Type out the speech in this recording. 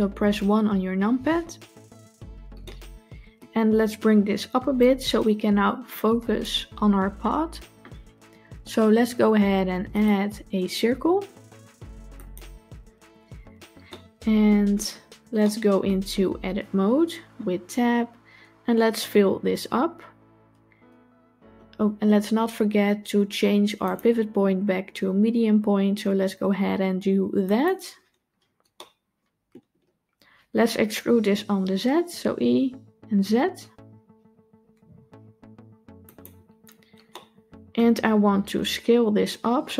So press 1 on your numpad. And let's bring this up a bit so we can now focus on our pod. So let's go ahead and add a circle. And let's go into edit mode with tab and let's fill this up. Oh, and let's not forget to change our pivot point back to a medium point. So let's go ahead and do that. Let's extrude this on the Z, so E and Z. And I want to scale this up.